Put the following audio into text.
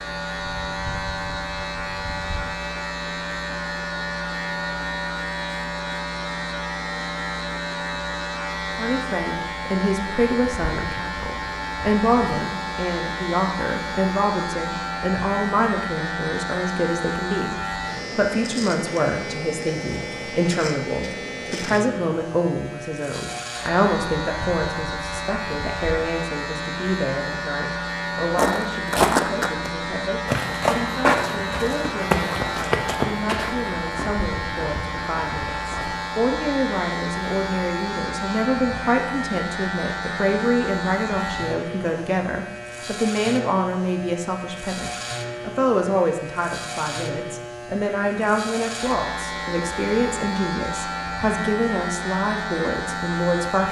My friend and his prettiest son are Cackle, and Blondin, and the author, and Robinson, and all minor characters are as good as they can be. But future months were, to his thinking, interminable. The present moment only was his own. I almost think that Florence was suspecting that Harry Annesley was to be there that night, or why she could be spoken to his pet baker. But in fact, she was born with he had to remain somewhere in Florence for 5 minutes. Ordinary writers and ordinary readers have never been quite content to admit that bravery and braggadocio can go together, but the man of honor may be a selfish pedant. A fellow is always entitled to 5 minutes, and then I am down to the next waltz, and experience and genius has given us live lords and lords'